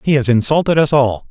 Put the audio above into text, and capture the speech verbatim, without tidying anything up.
He has insulted us all.